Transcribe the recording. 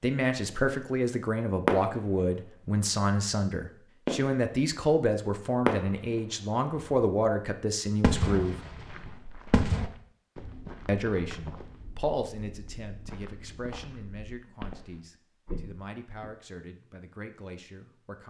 They match as perfectly as the grain of a block of wood when sawn asunder, showing that these coal beds were formed at an age long before the water cut this sinuous groove. Exaggeration palls in its attempt to give expression in measured quantities to the mighty power exerted by the great glacier or